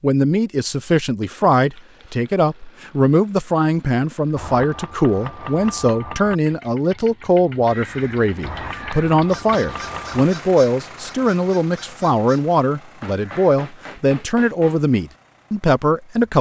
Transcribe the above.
When the meat is sufficiently fried, take it up, remove the frying pan from the fire to cool. When so, turn in a little cold water for the gravy. Put it on the fire. When it boils, stir in a little mixed flour and water, let it boil, then turn it over the meat, pepper, and a couple